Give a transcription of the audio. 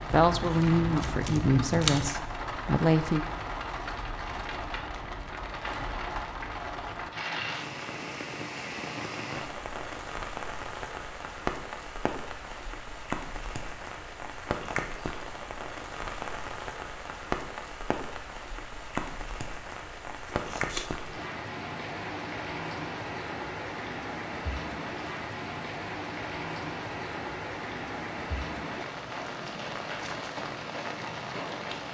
Bells were ringing out for evening service. I'd lay through.